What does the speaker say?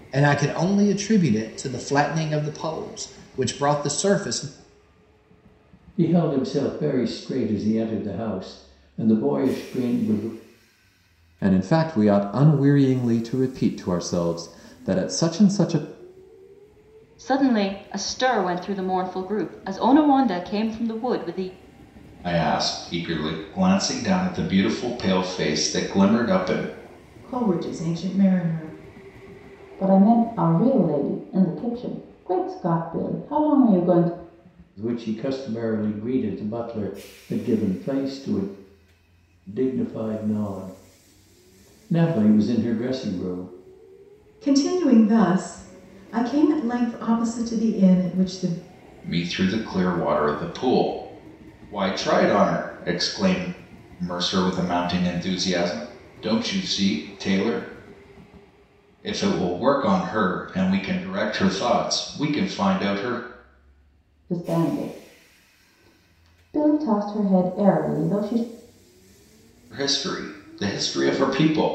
and I could only attribute it to the flattening of the poles, which brought the surface. He held himself very straight as he entered the house, and the boyish grin would... And in fact, we ought unwearyingly to repeat to ourselves that at such and such a... Suddenly, a stir went through the mournful group as Onawandah came from the wood with the... I asked eagerly, glancing down at the beautiful pale face that glimmered up at... Coleridge's Ancient Mariner. But I meant our real lady in the kitchen. Great Scott, Billy, how long are you going to... Which he customarily greeted the butler had given place to a dignified nod. Natalie was in her dressing room. Continuing thus, I came at length opposite to the inn at which the... Me through the clear water of the pool. Why, try it on her, exclaimed Mercer with a mounting enthusiasm. Don't you see, Taylor? If it will work on her and we can direct her thoughts, we can find out her... Disbanded. Billy tossed her head airily, though she... Her history, the history of her people.